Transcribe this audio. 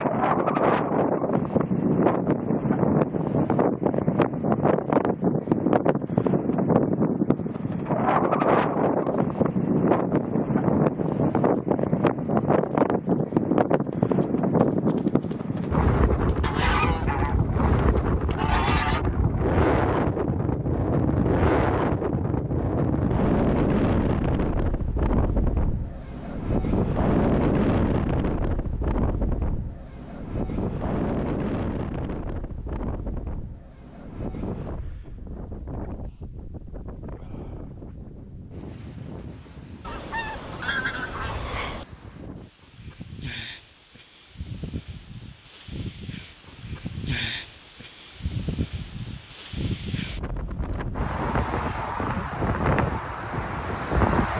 (no speech)